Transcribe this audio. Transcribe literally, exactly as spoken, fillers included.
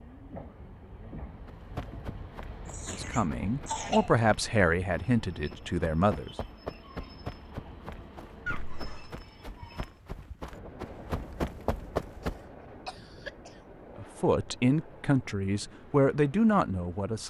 coming, or perhaps Harry had hinted it to their mothers. Afoot in countries where they do not know what a